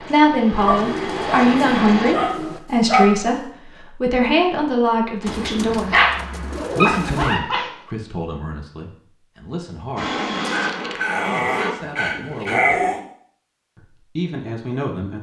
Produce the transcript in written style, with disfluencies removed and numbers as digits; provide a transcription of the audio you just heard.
Now then, Polly, are you not hungry? Asked Teresa, with her hand on the lock of the kitchen door. Listen to me, Chris told him earnestly, and listen hard. Even as we know them